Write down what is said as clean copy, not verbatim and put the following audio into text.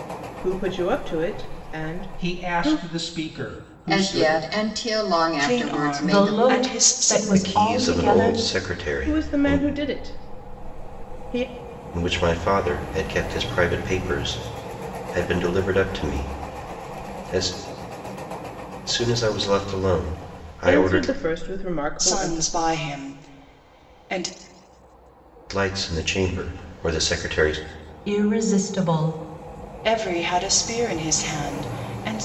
Who put you up to it, and... He asked the speaker. And yet, until long afterwards, made the load set the keys of an old secretary. Who was the man who did it? In which my father had kept his private papers, had been delivered up to me. As soon as I was left alone, I ordered the first with remarkable sons by him, and lights in the chamber where the secretaries. Irresistible. Every had a spear in his hand,